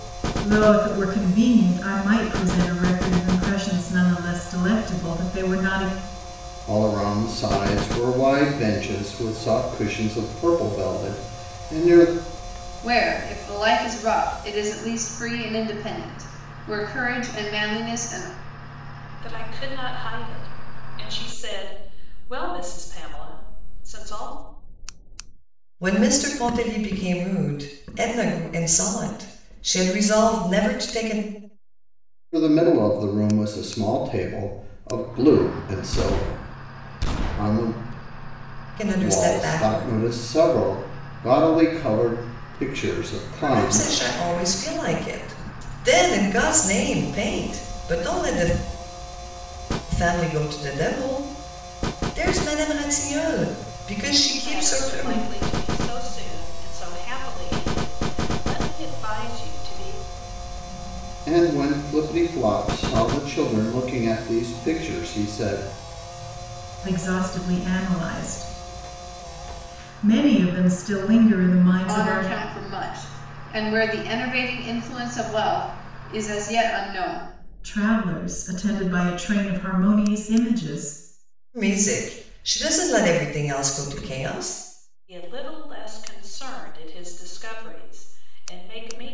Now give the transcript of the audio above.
Though if it were convenient, I might present a record of impressions nonetheless delectable, but they were not. All around the sides were wide benches with soft cushions of purple velvet, and near where, if the life is rough, it is at least free and independent, where courage and manliness and that I could not hide it. And she said, "Well, Mrs. Pamela, since all..." When Mr. Pontellier became rude, Edna grew insolent. She had resolved never to take an... In the middle of the room was a small table of blue and silver. On the walls, Scott noticed several gaudily colored pictures of clowns. Perhaps I shall always feel like it. Then, in God's name, paint. But don't let the family go to the devil. There's Madame Ratignolle, because she keeps her... likely to be so soon and so happily. Let me advise you to be... And when Flippity-Flop saw the children looking at these pictures, he said, exhaustively analyzed. Many of them still linger in the minds of our... count for much, and where the enervating influence of wealth is as yet unknown. Travelers, attended by a train of harmonious images. Music. She doesn't let everything else go to chaos. Be a little less concerned at his discoveries, and make me